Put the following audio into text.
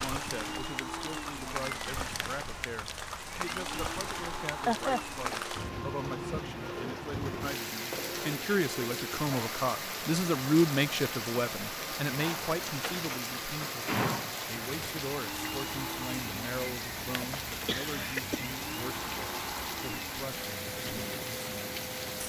content, which has been still free to prize every scrap of hair. He adjusted a perfect little cap with right spark, above my suction, and inflated with hydrogen. And curiously, like the comb of a cock. This is a rude makeshift of a weapon, and it may quite conceivably be painful to use. A wasted ore is scorching flame the marrow of his bones, but the other juice seems worse of all, so his flesh is